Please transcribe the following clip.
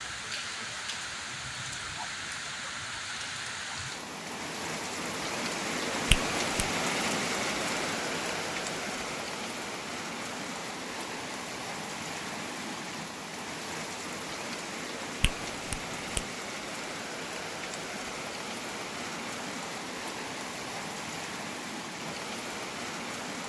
(no speech)